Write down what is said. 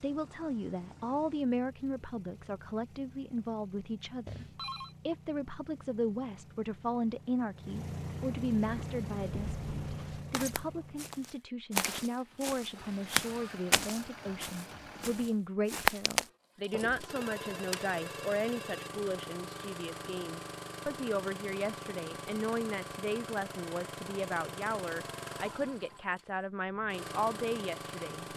They will tell you that all the American republics are collectively involved with each other. If the republics of the West were to fall into anarchy, or to be mastered by a despot, the republican institutions which now flourish upon the shores of the Atlantic Ocean would be in great peril. They do not so much as know dice, or any such foolish and mischievous games. Fuzzy over here yesterday, and knowing that today's lesson was to be about Yowler, I couldn't get cats out of my mind all day yesterday.